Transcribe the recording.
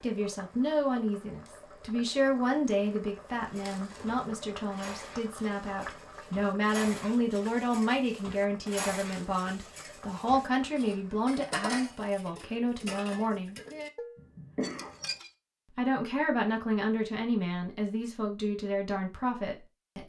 Give yourself no uneasiness. To be sure, one day the big fat man, not Mr. Chalmers, did snap out, "No, madam, only the Lord Almighty can guarantee a government bond. The whole country may be blown to atoms by a volcano tomorrow morning." I don't care about knuckling under to any man, as these folk do to their darned prophet.